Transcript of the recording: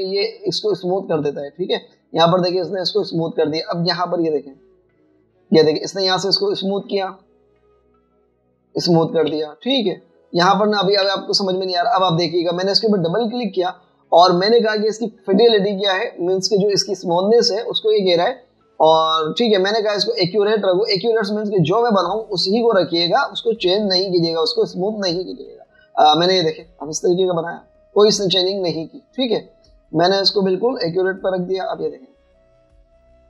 ये इसको स्मूथ कर देता है, ठीक है। यहाँ पर देखिए इसने इसको स्मूथ कर दिया। अब यहाँ पर ये देखें इसने यहाँ से इसको स्मूथ किया, स्मूथ कर दिया, ठीक है। यहाँ पर ना अभी आपको समझ में नहीं आ रहा। अब आप देखिएगा मैंने इसके ऊपर डबल क्लिक किया और मैंने कहा कि इसकी फिडेलिटी क्या है, मीन्स कि जो इसकी स्मूथनेस है उसको ये कह रहा है, और ठीक है मैंने कहा इसको एक्यूरेट रखो। एक्यूरेट मीन्स कि जो मैं बनाऊं उसी को रखिएगा, उसको चेंज नहीं कीजिएगा, उसको स्मूथ नहीं कीजिएगा। मैंने ये देखे अब इस तरीके का बनाया, कोई इसने चेंजिंग नहीं की, ठीक है। मैंने इसको बिल्कुल एक्यूरेट पर रख दिया। अब ये देखें